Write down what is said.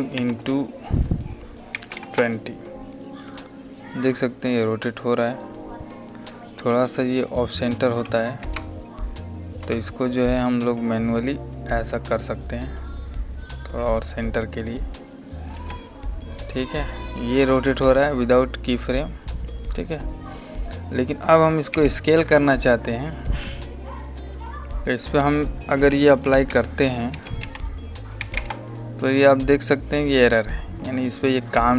into 20 देख सकते हैं ये रोटेट हो रहा है। थोड़ा सा ये ऑफ सेंटर होता है, तो इसको जो है हम लोग मैनुअली ऐसा कर सकते हैं थोड़ा और सेंटर के लिए। ठीक है, ये रोटेट हो रहा है विदाउट की फ्रेम। ठीक है, लेकिन अब हम इसको स्केल करना चाहते हैं, तो इस पर हम अगर ये अप्लाई करते हैं तो ये आप देख सकते हैं कि एरर है, यानी इस पर ये काम